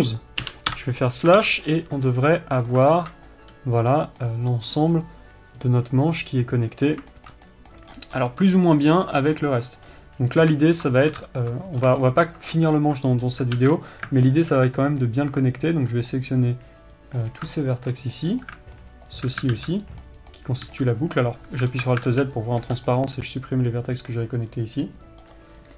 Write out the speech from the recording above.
Je vais faire slash et on devrait avoir voilà l'ensemble de notre manche qui est connecté. Alors plus ou moins bien avec le reste. Donc là l'idée ça va être, on va pas finir le manche dans cette vidéo, mais l'idée ça va être quand même de bien le connecter. Donc je vais sélectionner tous ces vertex ici, ceux-ci aussi, qui constituent la boucle. Alors j'appuie sur Alt Z pour voir en transparence et je supprime les vertex que j'avais connectés ici.